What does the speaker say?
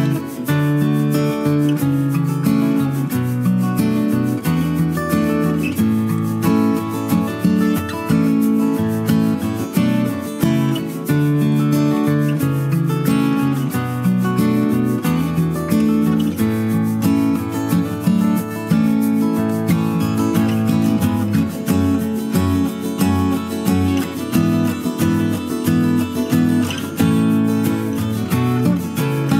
(no speech)